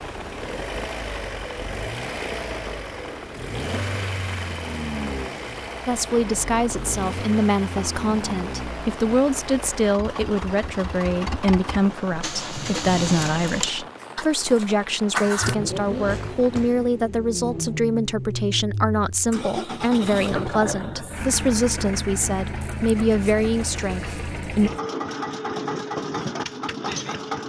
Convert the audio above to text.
Successfully disguise itself in the manifest content. If the world stood still, it would retrograde and become corrupt, if that is not Irish. First two objections raised against our work hold merely that the results of dream interpretation are not simple, and very unpleasant. This resistance, we said, may be of varying strength.